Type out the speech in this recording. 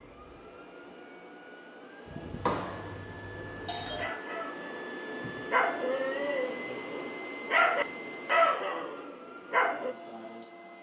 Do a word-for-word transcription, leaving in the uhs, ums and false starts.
(no speech)